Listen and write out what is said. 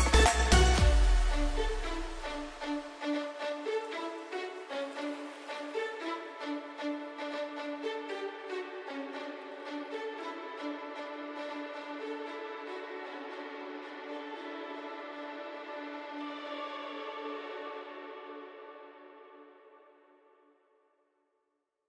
(no speech)